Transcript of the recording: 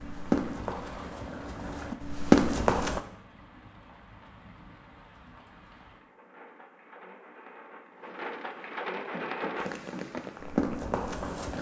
(no speech)